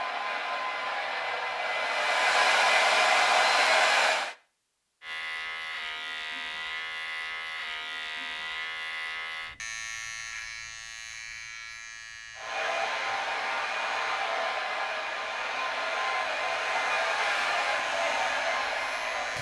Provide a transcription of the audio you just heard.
(no speech)